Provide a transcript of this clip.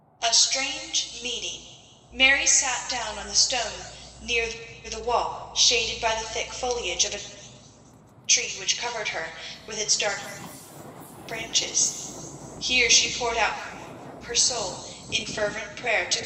A strange meeting. Mary sat down on the stone near the wall, shaded by the thick foliage of a tree which covered her with its dark branches. Here she poured out her soul in fervent prayer to